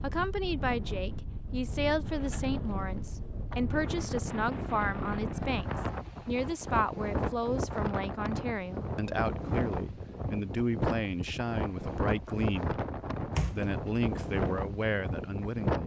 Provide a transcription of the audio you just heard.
Accompanied by Jake, he sailed for the St. Lawrence, and purchased a snug farm on its banks, near the spot where it flows from Lake Ontario. And out clearly, and the dewy plain shine with a bright gleam. Then at length they were aware that unwittingly